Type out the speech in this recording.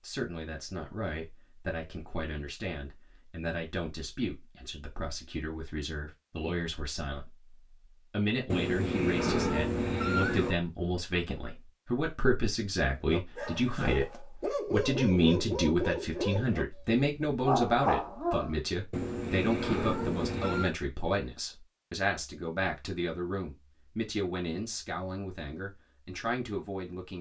"Certainly that's not right. That I can quite understand, and that I don't dispute," answered the prosecutor with reserve. The lawyers were silent. A minute later he raised his head and looked at them almost vacantly. "For what purpose exactly did you hide it? What did you mean to do with that 1,500? They make no bones about it," thought Mitya. "They don't keep up the most elementary politeness." He was asked to go back to the other room. Mitya went in, scowling with anger, and trying to avoid looking